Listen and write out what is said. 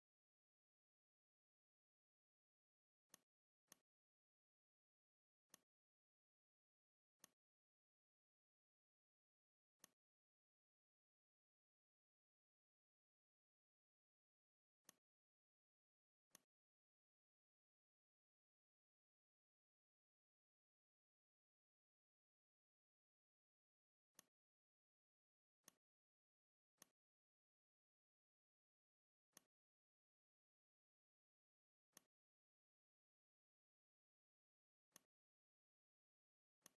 (no speech)